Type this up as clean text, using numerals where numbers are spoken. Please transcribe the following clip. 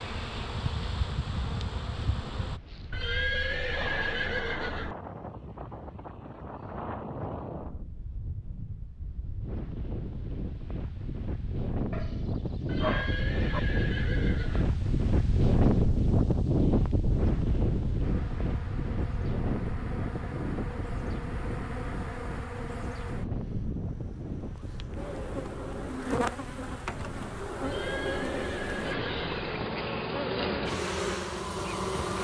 (no speech)